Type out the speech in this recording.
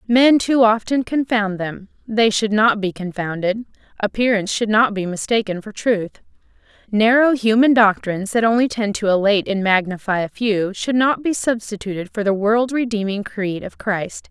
Men too often confound them. They should not be confounded. Appearance should not be mistaken for truth. Narrow human doctrines that only tend to elate and magnify a few should not be substituted for the world-redeeming creed of Christ.